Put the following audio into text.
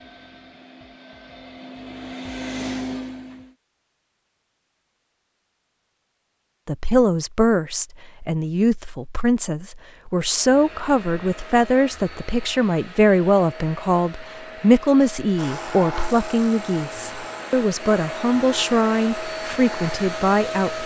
The pillows burst, and the youthful princess were so covered with feathers that the picture might very well have been called Michaelmas Eve, or Plucking the Geese. There was but a humble shrine frequented by outcasts.